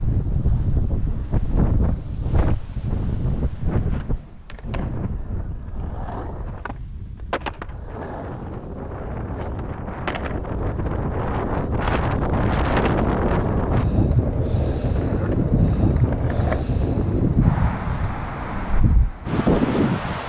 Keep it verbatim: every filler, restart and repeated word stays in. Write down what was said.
(no speech)